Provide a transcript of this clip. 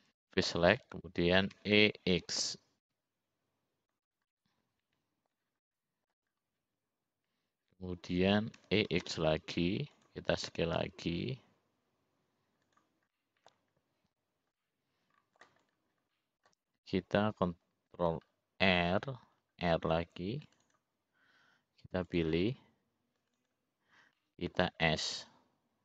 V-select, kemudian EX. Kemudian EX lagi, kita scale lagi. Kita Ctrl R lagi. Kita pilih, kita S.